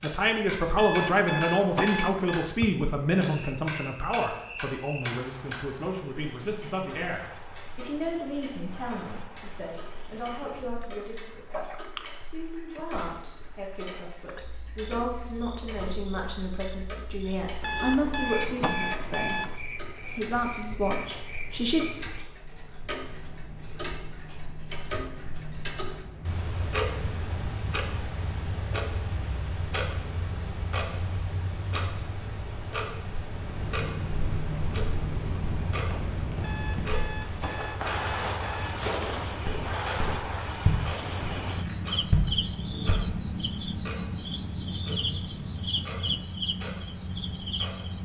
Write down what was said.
The tiny is propelled would drive it at an almost incalculable speed with a minimum consumption of power, so the only resistance to its motion would be the resistance of the air. If you know the reason, tell me, he said, and I'll help you out of your difficulties. Susan laughed, Hercule Cuthbert, resolved not to know too much in the presence of Juliet. I must see what Susan has to say. He glanced at his watch. She should...